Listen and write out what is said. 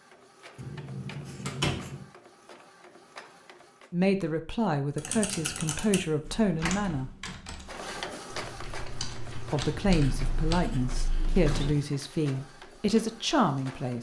Made the reply with a courteous composure of tone and manner. Of the claims of politeness, here to lose his fee. It is a charming place.